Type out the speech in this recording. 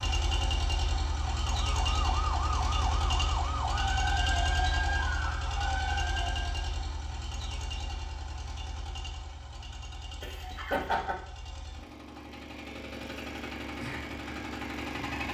(no speech)